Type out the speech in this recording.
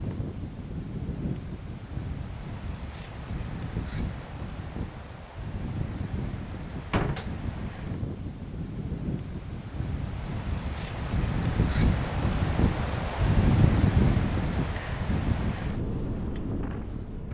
(no speech)